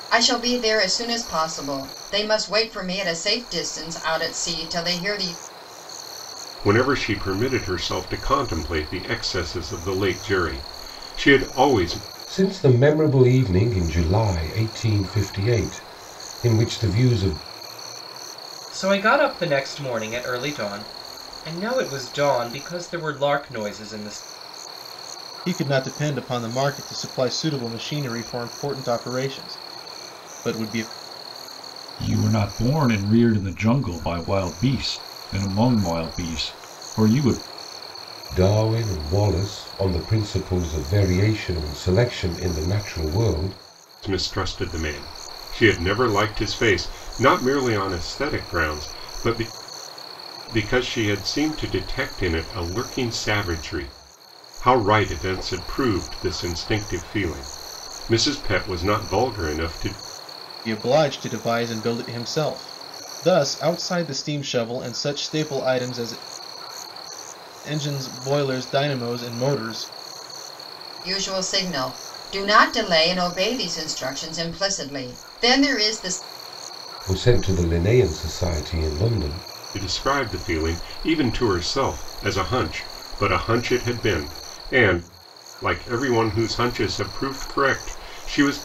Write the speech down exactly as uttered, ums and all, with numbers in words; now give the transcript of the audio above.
I shall be there as soon as possible. They must wait for me at a safe distance out at sea till they hear the... Whenever she permitted herself to contemplate the excesses of the late Jerry, she had always... Since the memorable evening in July eighteen fifty-eight, in which the views of... So I got up the next morning at early dawn. I know it was dawn because there were lark noises in the... He could not depend upon the market to supply suitable machinery for important operations, but would be... You were not born and reared in the jungle by wild beasts, and among wild beasts, or you would... Darwin and Wallace, on the principles of variation and selection in the natural world, mistrusted the man. She had never liked his face, not merely on aesthetic grounds, but be because she had seemed to detect in it a lurking savagery. How right events had proved this instinctive feeling. Missus Pett was not vulgar enough to be obliged to devise and build it himself. Thus, outside the steam shovel and such staple items as engines, boilers, dynamos, and motors. Usual signal. Do not delay and obey these instructions implicitly. Then there is this... was sent to the Linnean Society in London. She described the feeling, even to herself, as a hunch, but a hunch it had been, and, like everyone whose hunches have proved correct, she was